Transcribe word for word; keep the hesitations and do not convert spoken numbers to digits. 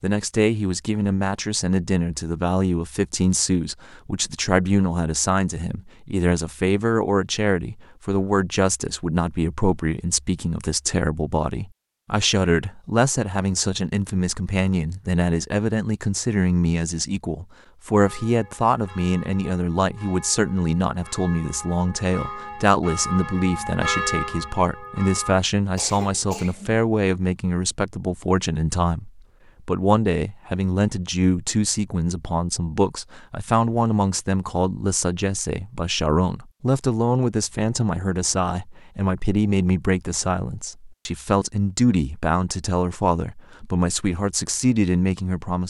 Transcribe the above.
The next day he was given a mattress and a dinner to the value of fifteen sous, which the tribunal had assigned to him, either as a favor or a charity, for the word justice would not be appropriate in speaking of this terrible body. I shuddered, less at having such an infamous companion than at his evidently considering me as his equal, for if he had thought of me in any other light he would certainly not have told me this long tale, doubtless in the belief that I should take his part. In this fashion I saw myself in a fair way of making a respectable fortune in time. But one day, having lent a Jew two sequins upon some books, I found one amongst them called Le Sagesse by Charon. Left alone with this phantom I heard a sigh, and my pity made me break the silence. She felt in duty bound to tell her father, but my sweetheart succeeded in making her promise